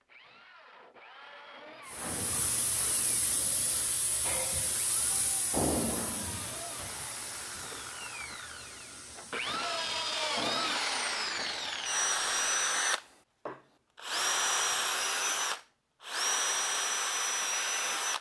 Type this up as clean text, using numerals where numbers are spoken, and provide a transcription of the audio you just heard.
(no speech)